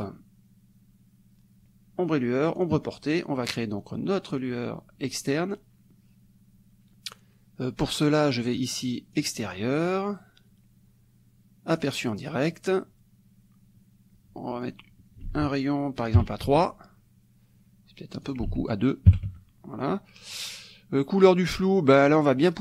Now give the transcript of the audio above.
ombre et lueur, ombre portée. On va créer donc notre lueur externe. Pour cela, je vais ici extérieur, aperçu en direct. On va mettre un rayon par exemple à 3. C'est peut-être un peu beaucoup, à 2. Voilà. Couleur du flou, là on va bien